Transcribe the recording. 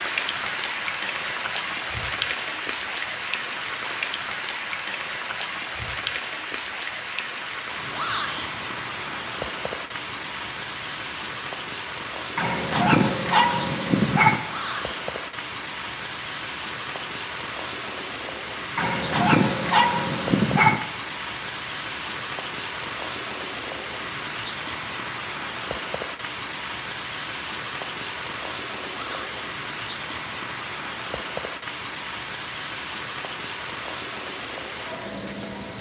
(no speech)